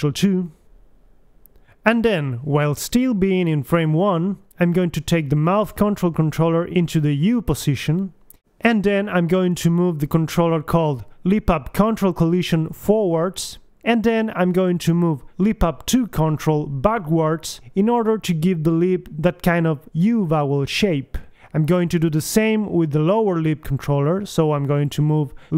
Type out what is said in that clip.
Ctrl+2. And then, while still being in frame 1, I'm going to take the mouth control controller into the U position, and then I'm going to move the controller called LipUp Control Collision forwards, and then I'm going to move LipUp 2 control backwards in order to give the lip that kind of U vowel shape. I'm going to do the same with the lower lip controller, so I'm going to move